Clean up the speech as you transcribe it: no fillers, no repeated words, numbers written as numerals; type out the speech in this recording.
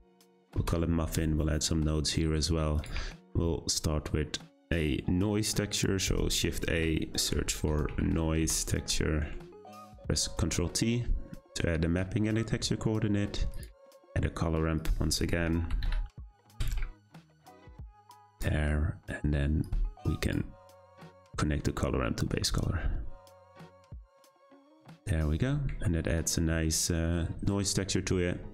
We'll call it muffin. We'll add some nodes here as well. We'll start with a noise texture, so Shift A, search for noise texture, press Ctrl T to add a mapping and a texture coordinate, add a color ramp once again there, and then we can connect the color ramp to base color. There we go, and it adds a nice noise texture to it.